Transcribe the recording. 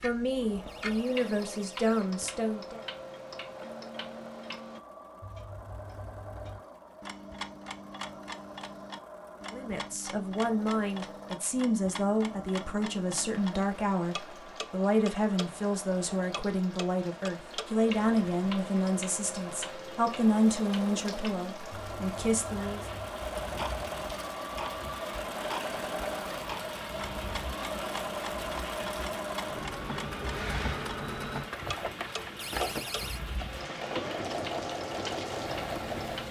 For me, the universe is dumb, stone dead. Limits of one mind. It seems as though, at the approach of a certain dark hour, the light of heaven fills those who are quitting the light of earth. She lay down again with the nun's assistance, helped the nun to arrange her pillow, and kissed the rose.